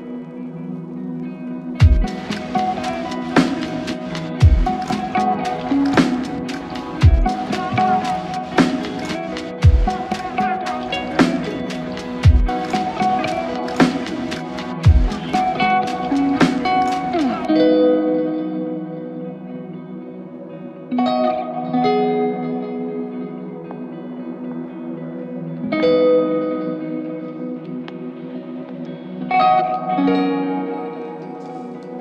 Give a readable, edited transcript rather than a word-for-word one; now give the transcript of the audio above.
(no speech)